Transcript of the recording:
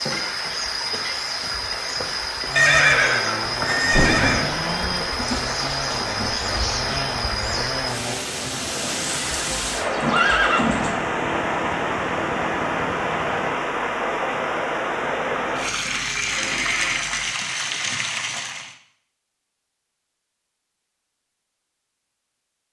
(no speech)